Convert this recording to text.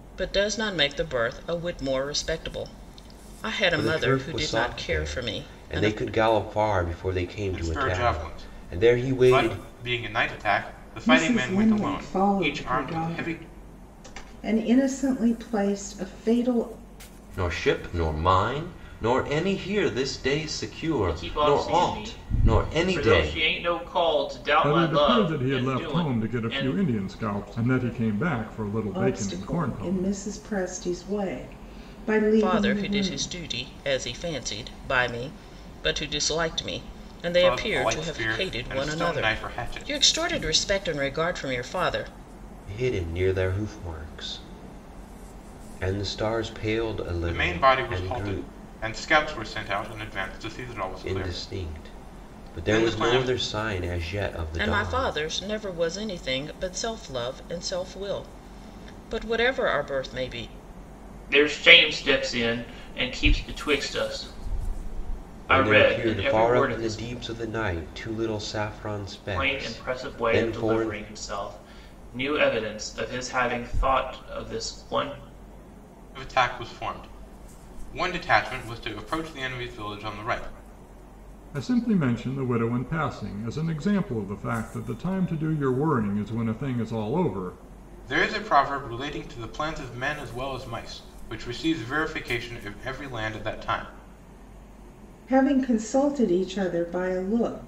but does not make the birth a whit more respectable. I had a mother who did not care for me, and they could gallop far before they came to attack. And there he waited. But, being a night attack, the fighting men went alone, each armed with heavy... and innocently placed a fatal... Nor ship, nor mine, nor any here this day secure, nor aught, nor any day. She ain't no call to doubt my love. But it appeared that he had left home to get a few Indian scalps, and that he came back for a little bacon and corn pone. In Mrs. Presty's way, by leaving father who did his duty, as he fancied, by me, but who disliked me, and they appear to have hated one another. You extorted respect and regard from your father. Hidden near their hoof marks, and the stars paled a little. The main body was halted, and scouts were sent out in advance to see that all was clear. Indistinct, but there was no other sign as yet of the dawn. And my father's never was anything but self-love and self-will. But whatever our birth may be, there's shame steps in and keeps betwixt us. I read in every far word up in the deeps of the night 2 little saffron specks, quaint, impressive way of delivering himself, new evidence of his having thought of this one attack was formed. One detachment was to approach the enemy's village on the right. I simply mention the widow in passing as an example of the fact that the time to do your worrying is when a thing is all over. There is a proverb relating to the plans of men as well as mice, which receives verification of every land at that time. Having consulted each other by a look,